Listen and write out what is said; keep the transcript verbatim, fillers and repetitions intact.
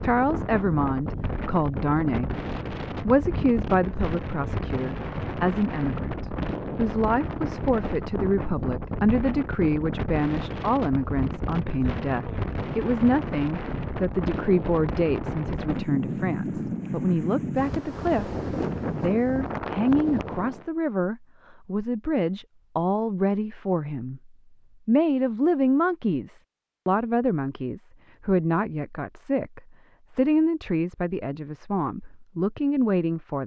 Charles Evrémonde, called Darnay, was accused by the public prosecutor as an emigrant, whose life was forfeit to the Republic under the decree which banished all emigrants on pain of death. It was nothing that the decree bore date since his return to France, but when he looked back at the cliff, there, hanging across the river, was a bridge all ready for him, made of living monkeys. A lot of other monkeys, who had not yet got sick, sitting in the trees by the edge of a swamp, looking and waiting for